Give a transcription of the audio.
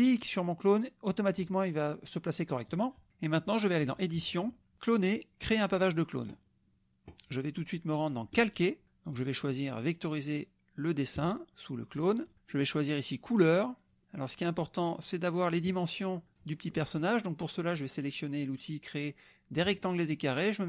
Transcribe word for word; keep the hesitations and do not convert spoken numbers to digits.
clique sur mon clone, automatiquement il va se placer correctement. Et maintenant je vais aller dans édition, cloner, créer un pavage de clone. Je vais tout de suite me rendre dans calquer, donc je vais choisir vectoriser le dessin sous le clone. Je vais choisir ici couleur. Alors ce qui est important, c'est d'avoir les dimensions du petit personnage, donc pour cela je vais sélectionner l'outil créer des rectangles et des carrés. Je